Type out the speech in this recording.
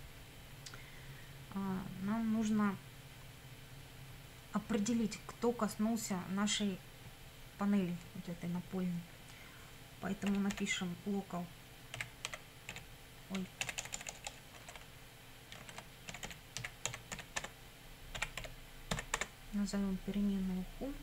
Нам нужно определить, кто коснулся нашей панели, вот этой напольной. Поэтому напишем local. Ой. Назовем переменную home.